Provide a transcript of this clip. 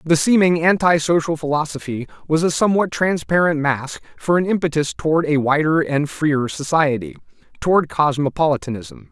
The seeming anti-social philosophy was a somewhat transparent mask for an impetus toward a wider and freer society, toward cosmopolitanism.